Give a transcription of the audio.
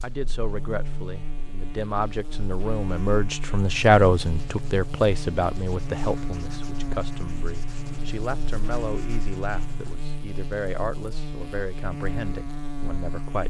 I did so regretfully, and the dim objects in the room emerged from the shadows and took their place about me with the helpfulness which custom breeds. She left her mellow, easy laugh that was either very artless or very comprehending, one never quite